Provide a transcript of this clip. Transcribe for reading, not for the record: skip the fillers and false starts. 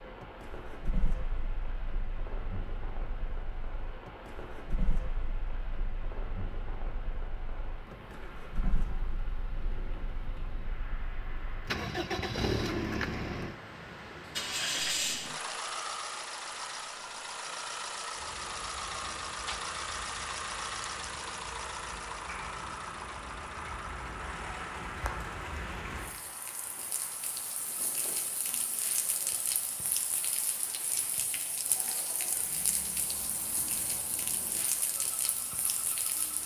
(no speech)